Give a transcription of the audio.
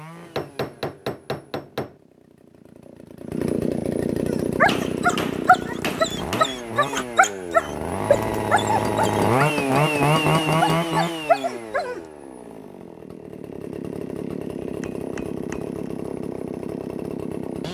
(no speech)